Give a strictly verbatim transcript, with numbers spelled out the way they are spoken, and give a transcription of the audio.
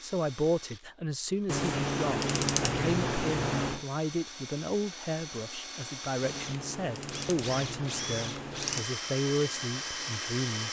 So I bought it, and as soon as he had gone, I came up here and applied it with an old hairbrush as the directions said. So white and still, as if they were asleep and dreaming.